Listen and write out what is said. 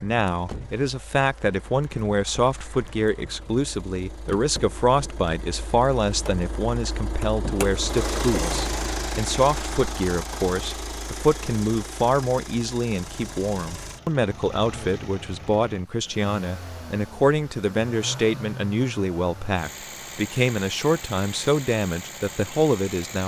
Now, it is a fact that if one can wear soft footgear exclusively, the risk of frostbite is far less than if one is compelled to wear stiff boots. In soft footgear, of course, the foot can move far more easily and keep warm. A medical outfit which was bought in Christiania, and according to the vendor's statement unusually well packed, became in a short time so damaged that the whole of it is now